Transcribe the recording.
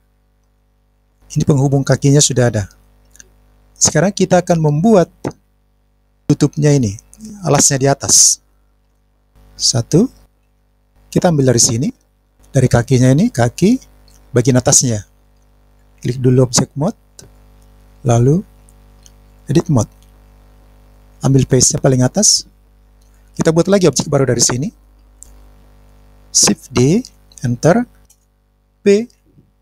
Ini penghubung kakinya sudah ada. Sekarang kita akan membuat tutupnya ini, alasnya di atas. Satu, kita ambil dari sini, dari kakinya ini, kaki bagian atasnya. Klik dulu object mode, lalu edit mode. Ambil face-nya paling atas. Kita buat lagi objek baru dari sini. Shift D, enter, P,